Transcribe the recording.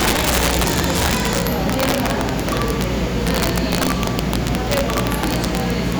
(no speech)